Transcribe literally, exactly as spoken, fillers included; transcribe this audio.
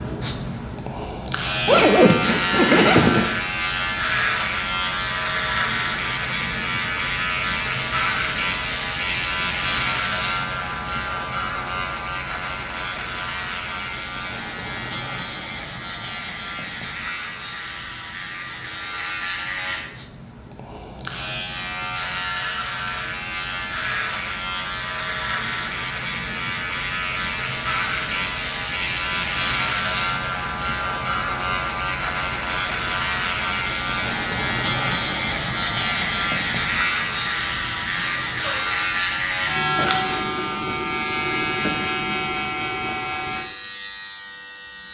(no speech)